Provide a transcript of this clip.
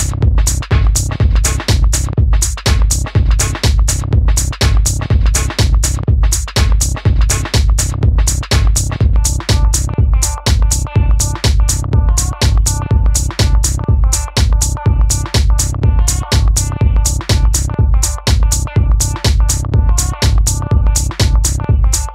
(no speech)